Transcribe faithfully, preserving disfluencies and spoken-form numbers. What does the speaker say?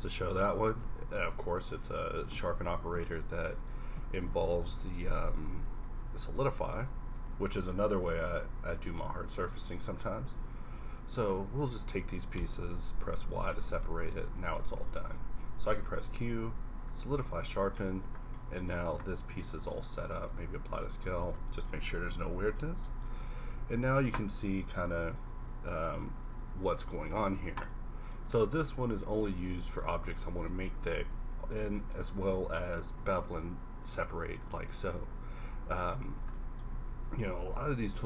to show that one. And of course, it's a sharpen operator that involves the, um, the solidify, which is another way I, I do my hard surfacing sometimes. So we'll just take these pieces, press Y to separate it. Now it's all done. So I can press Q, solidify, sharpen, and now this piece is all set up. Maybe apply to scale, just make sure there's no weirdness. And now you can see kind of um, what's going on here. So this one is only used for objects I want to make thick, and as well as bevel and separate like so. Um, you know, a lot of these tools